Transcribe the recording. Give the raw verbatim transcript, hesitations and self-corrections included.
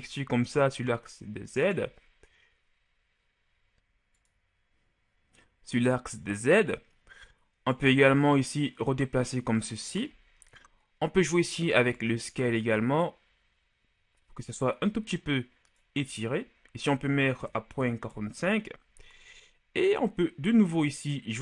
texture comme ça sur l'axe de Z. Sur l'axe de Z. On peut également ici redéplacer comme ceci. On peut jouer ici avec le scale également, pour que ce soit un tout petit peu étiré. Ici, on peut mettre à zéro virgule quarante-cinq. Et on peut de nouveau ici jouer